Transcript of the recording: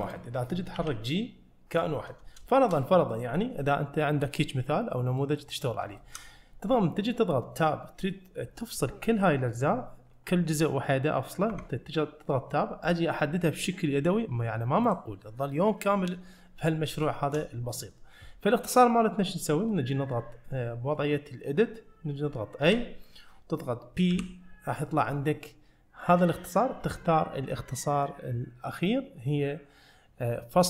واحد. إذا تجي تحرك جي كائن واحد، فرضا يعني إذا أنت عندك هيك مثال أو نموذج تشتغل عليه، تجي تضغط تاب، تريد تفصل كل هاي الأجزاء، كل جزء وحده أفصله، تجي تضغط تاب، أجي أحددها بشكل يدوي، يعني ما معقول تظل يوم كامل بهالمشروع هذا البسيط. فالاختصار مالتنا شو نسوي؟ نجي نضغط بوضعية الإديت، نجي نضغط أي، تضغط بي، راح يطلع عندك هذا الاختصار، تختار الاختصار الأخير هي فصل